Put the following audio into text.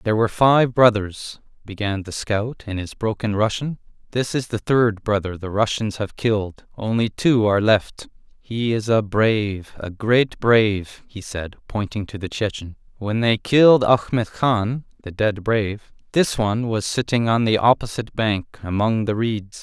There were 5 brothers, began the scout in his broken Russian. This is the 3rd brother the Russians have killed. Only 2 are left. He is a brave, a great brave, he said, pointing to the Chechen. When they killed Ahmed Khan, the dead brave, this one was sitting on the opposite bank among the reeds.